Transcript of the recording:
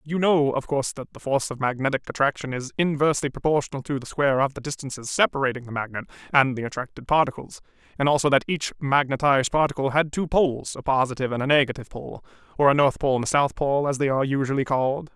You know, of course, that the force of magnetic attraction is inversely proportional to the square of the distances separating the magnet and the attracted particles, and also that each magnetized particle had two poles, a positive and a negative pole, or a north pole and a south pole, as they are usually called.